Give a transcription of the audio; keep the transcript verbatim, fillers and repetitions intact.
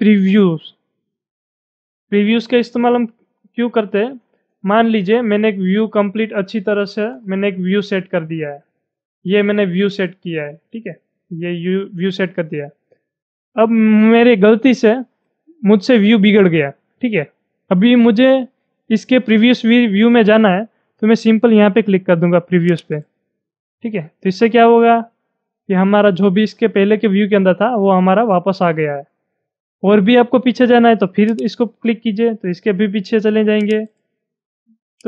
Previews. Previews का इस्तेमाल हम क्यों करते हैं? मान लीजिए मैंने एक व्यू कंप्लीट अच्छी तरह से मैंने एक व्यू सेट कर दिया है, ये मैंने व्यू सेट किया है, ठीक है, ये व्यू सेट कर दिया है। अब मेरे गलती से मुझसे व्यू बिगड़ गया, ठीक है, अभी मुझे इसके प्रीवियस व्यू में जाना है, तो मैं सिंपल यहाँ पे क्लिक कर दूंगा प्रीवियस पे, ठीक है। तो इससे क्या होगा कि हमारा जो भी इसके पहले के व्यू के अंदर था वो हमारा वापस आ गया है। और भी आपको पीछे जाना है तो फिर इसको क्लिक कीजिए, तो इसके भी पीछे चले जाएंगे।